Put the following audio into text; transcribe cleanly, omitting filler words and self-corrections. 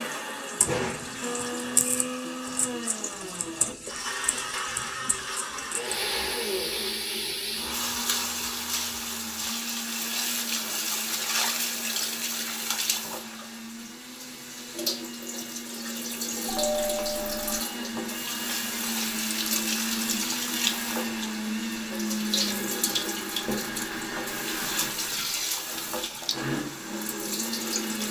(no speech)